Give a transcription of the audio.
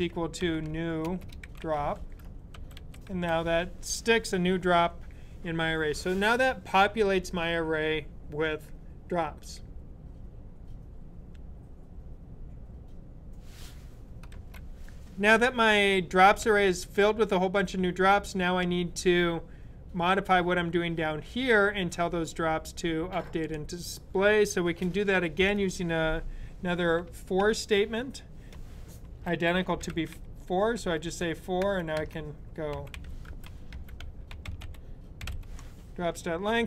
equal to new drop. And now that sticks a new drop in my array. So now that populates my array with drops. Now that my drops array is filled with a whole bunch of new drops, now I need to modify what I'm doing down here and tell those drops to update and display. So we can do that again using another for statement, identical to before. So I just say for, and now I can go drops.length.